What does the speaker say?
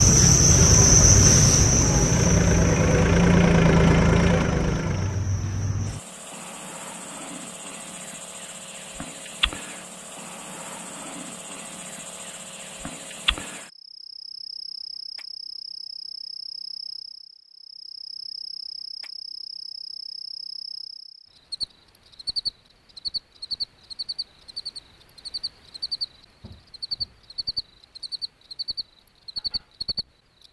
(no speech)